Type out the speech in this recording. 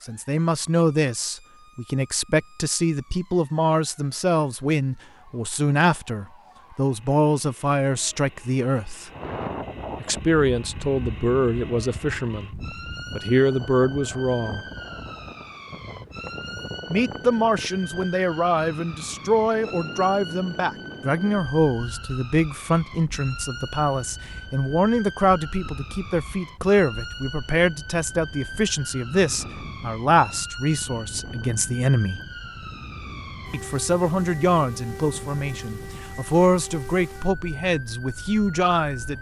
Since they must know this, we can expect to see the people of Mars themselves when, or soon after, those balls of fire strike the Earth. Experience told the bird it was a fisherman, but here the bird was wrong. Meet the Martians when they arrive and destroy or drive them back. Dragging her hose to the big front entrance of the palace and warning the crowd of people to keep their feet clear of it, we prepared to test out the efficiency of this, our last resource against the enemy. For several hundred yards in close formation, a forest of great pulpy heads with huge eyes that